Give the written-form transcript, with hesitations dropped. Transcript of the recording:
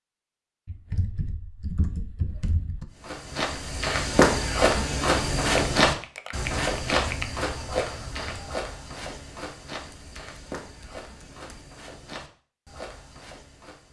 (no speech)